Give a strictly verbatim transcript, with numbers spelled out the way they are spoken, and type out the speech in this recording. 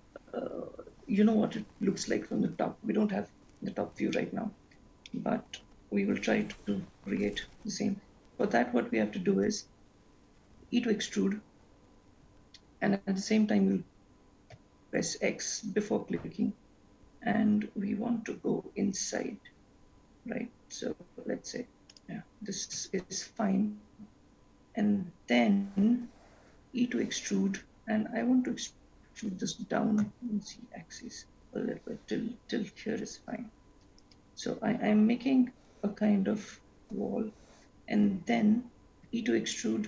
uh, you know what it looks like from the top. We don't have the top view right now, but we will try to create the same. For that, what we have to do is E to extrude, and at the same time we'll press X before clicking, and we want to go inside, right? So let's say, yeah, this is fine. And then E to extrude, and I want to extrude this down in Z axis a little bit till till here is fine. So I am making a kind of wall, and then E to extrude,